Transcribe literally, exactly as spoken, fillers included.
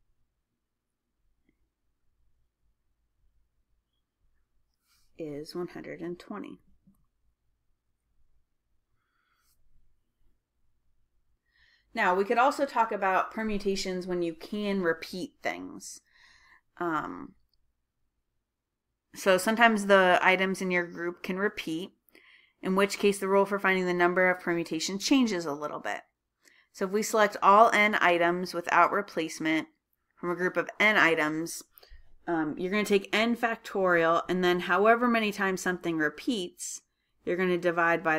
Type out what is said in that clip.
is one hundred twenty. Now, we could also talk about permutations when you can repeat things. Um, so sometimes the items in your group can repeat, in which case the rule for finding the number of permutations changes a little bit. So if we select all n items without replacement from a group of n items, um, you're going to take n factorial, and then however many times something repeats, you're going to divide by